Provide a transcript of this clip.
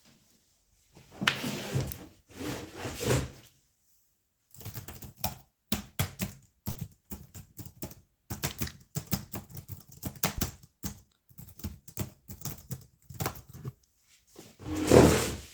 (no speech)